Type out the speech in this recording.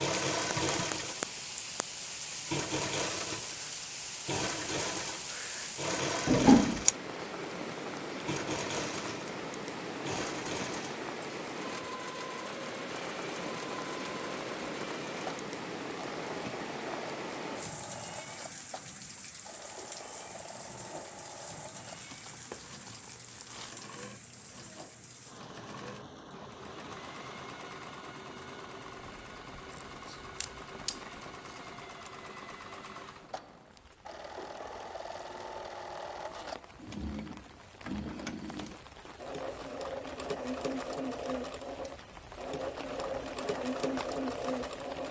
(no speech)